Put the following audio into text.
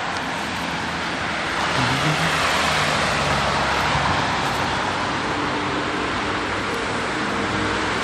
(no speech)